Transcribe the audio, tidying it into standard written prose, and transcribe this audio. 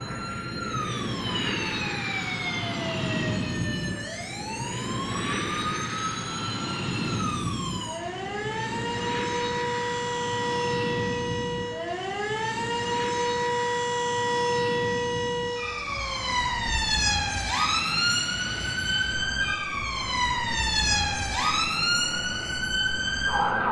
(no speech)